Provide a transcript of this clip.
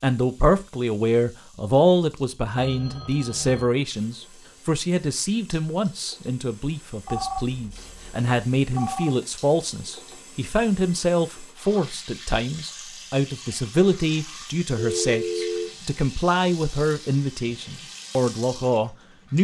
And though perfectly aware of all that was behind these asseverations, for she had deceived him once into a belief of displease, and had made him feel its falseness, he found himself forced at times, out of the civility due to her sex, to comply with her invitation. Lord Loch Awe